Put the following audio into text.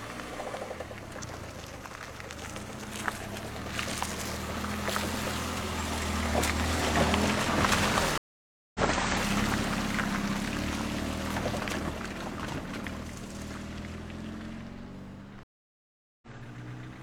(no speech)